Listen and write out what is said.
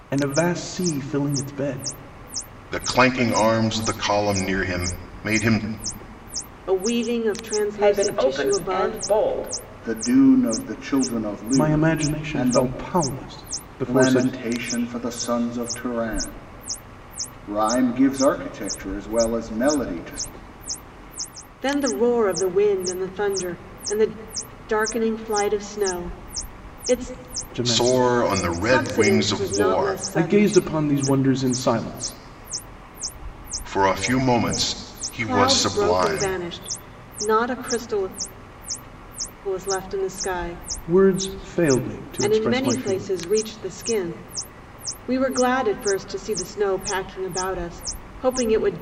and a vast sea filling its bed. The clanking arms of the column near him made him... A weaving of translucent tissue above. And bold. The dune of the children of Lir. My imagination felt powerless before lamentation for the sons of Turan. Rhyme gives architecture as well as melody to... Then the roar of the wind and the thunder and the darkening flight of snow. It's... Soar on the red wings of war. I gazed upon these wonders in silence. For a few moments, he was sublime. Vanished. Not a crystal was left in the sky. Words failed me to express my feelings. And in many places reached the skin. We were glad at first to see the snow packing about us, hoping it would